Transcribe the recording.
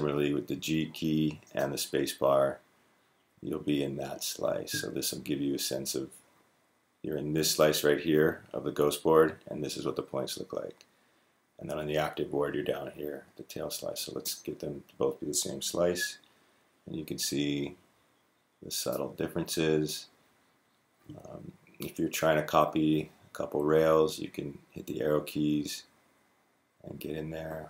Really, with the G key and the space bar, you'll be in that slice. So this will give you a sense of, you're in this slice right here of the ghost board, and this is what the points look like. And then on the active board, you're down here, the tail slice. So let's get them to both be the same slice. And you can see the subtle differences. If you're trying to copy a couple rails, you can hit the arrow keys and get in there.